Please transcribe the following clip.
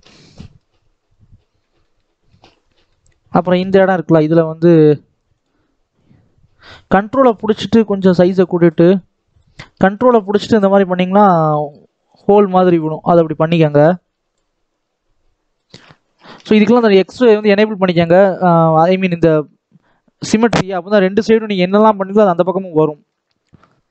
அப்புறம் இந்த இடம் இருக்குல்ல, இதில் வந்து கண்ட்ரோலை பிடிச்சிட்டு கொஞ்சம் சைஸை கூட்டிட்டு கண்ட்ரோலை பிடிச்சிட்டு இந்த மாதிரி பண்ணிங்கன்னா ஹோல் மாதிரி விடும். அதை அப்படி பண்ணிக்கோங்க. ஸோ இதுக்கெல்லாம் அந்த எக்ஸ்ரே வந்து எனேபிள் பண்ணிக்கோங்க. ஐ மீன் இந்த சிமெட்ரி. அப்போ தான் ரெண்டு சைடும் நீங்கள் என்னெல்லாம் பண்ணிங்களோ அது அந்த பக்கமும் வரும்.